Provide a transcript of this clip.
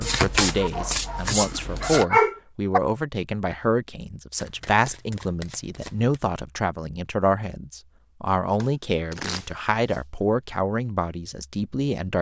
for 3 days, and once for 4, we were overtaken by hurricanes of such vast inclemency that no thought of travelling entered our heads, our only care being to hide our poor cowering bodies as deeply and